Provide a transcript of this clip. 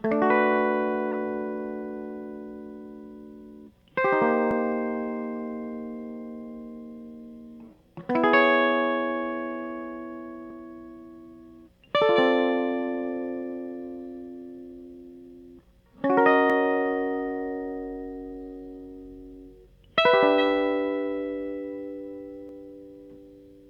(no speech)